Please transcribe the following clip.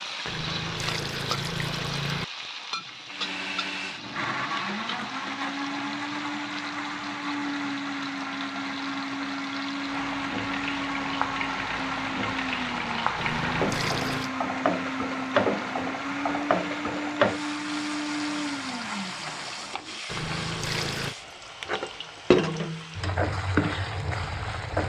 (no speech)